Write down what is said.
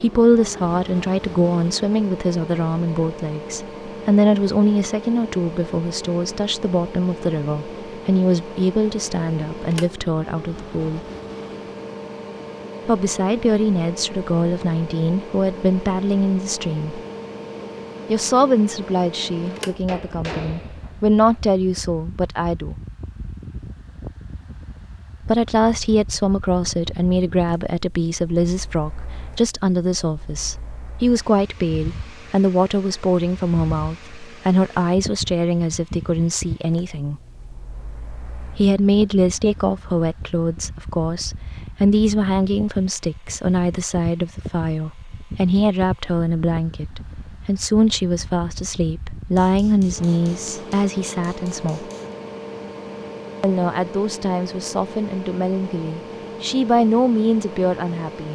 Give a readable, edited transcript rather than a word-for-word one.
He pulled this hard and tried to go on swimming with his other arm and both legs. And then it was only a second or two before his toes touched the bottom of the river, and he was able to stand up and lift her out of the pool. For beside Beery Ned stood a girl of 19 who had been paddling in the stream. "Your servants," replied she, looking at the company, "will not tell you so, but I do." But at last he had swum across it and made a grab at a piece of Liz's frock just under the surface. He was quite pale, and the water was pouring from her mouth, and her eyes were staring as if they couldn't see anything. He had made Liz take off her wet clothes, of course, and these were hanging from sticks on either side of the fire, and he had wrapped her in a blanket, and soon she was fast asleep, lying on his knees as he sat and smoked. Eleanor at those times was softened into melancholy. She by no means appeared unhappy.